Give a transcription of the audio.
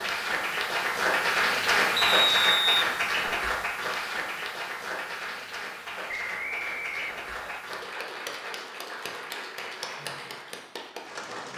(no speech)